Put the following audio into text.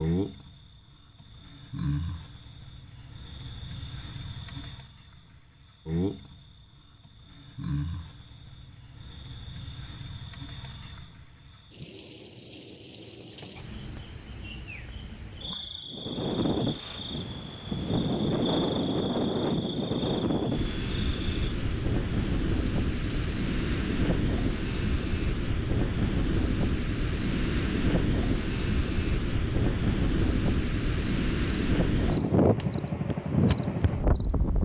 (no speech)